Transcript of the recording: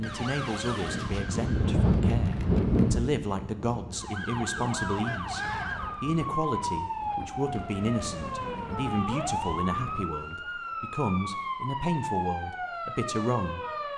It enables others to be exempt from care, and to live like the gods in irresponsible ease. The inequality, which would have been innocent and even beautiful in a happy world, becomes, in a painful world, a bitter wrong.